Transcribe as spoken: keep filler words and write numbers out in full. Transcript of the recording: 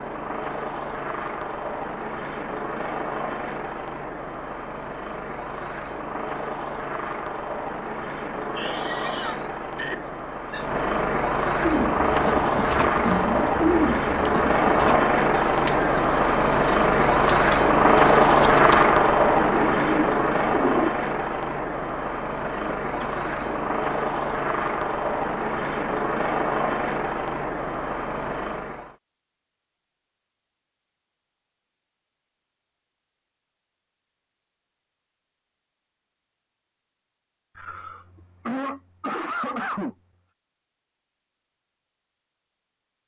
(no speech)